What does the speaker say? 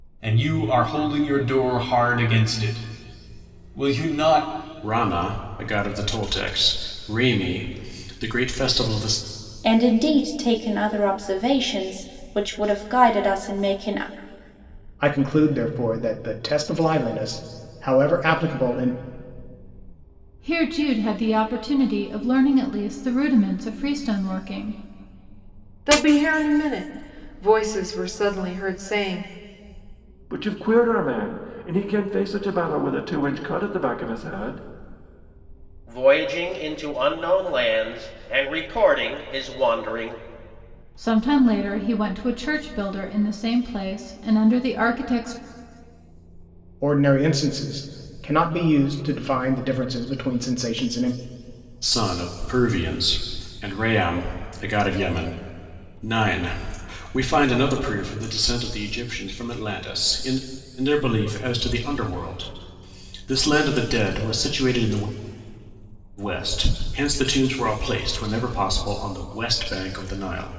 and you are holding your door hard against it. Will you not? Rama, the god of the Toltecs, Remi, the great festival of the... And indeed taken other observations, which would have guided us in making... I conclude, therefore, that the test of liveliness, however applicable in... Here Jude had the opportunity of learning at least the rudiments of freestone working. They'll be here in a minute, voices were suddenly heard saying. But you've queered our man, and he can't face such a battle with a 2-inch cut at the back of his head. Voyaging into unknown lands and recording his wandering. Sometime later he went to a church builder in the same place, and under the architect's... Ordinary instances cannot be used to define the differences between sensations and... Son of Peruvians, and Rayam, the god of Yemen. 9. We find another proof of the descent of the Egyptians from Atlantis, in their belief as to the underworld. This land of the dead was situated in the west, hence the tombs were all placed, whenever possible, on the west bank of the Nile.